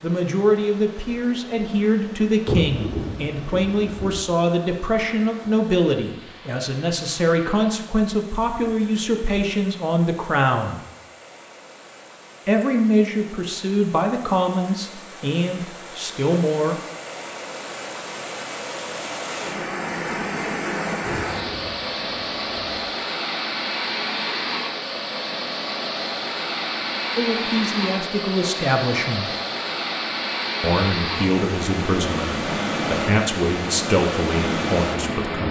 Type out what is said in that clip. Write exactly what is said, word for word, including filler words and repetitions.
The majority of the peers adhered to the king, and plainly foresaw the depression of nobility as a necessary consequence of popular usurpations on the crown. Every measure pursued by the commons, and, still more, the ecclesiastical establishment, born in the field of his imprisonment, the Hats waited stealthily in corners for the